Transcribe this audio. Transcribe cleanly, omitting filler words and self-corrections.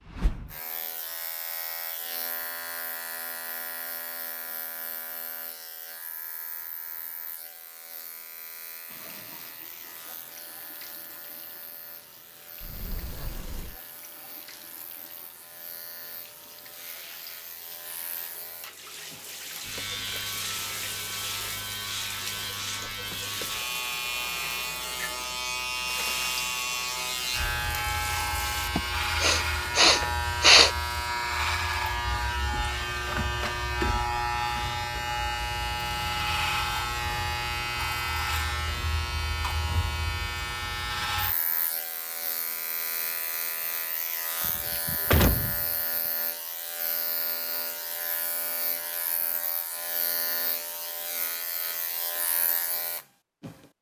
(no speech)